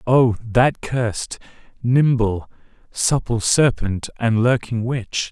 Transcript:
Oh, that cursed, nimble, supple serpent and lurking witch!